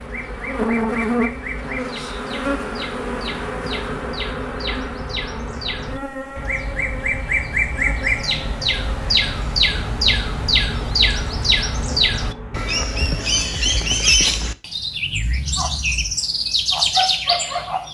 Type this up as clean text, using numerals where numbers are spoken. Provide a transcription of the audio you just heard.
(no speech)